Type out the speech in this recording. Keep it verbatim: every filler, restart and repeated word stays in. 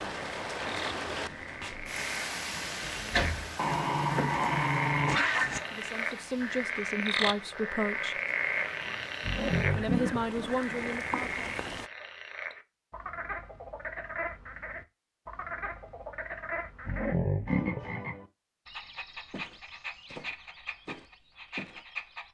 The sense of some justice in his wife's reproach. Whenever his mind was wandering in the car park.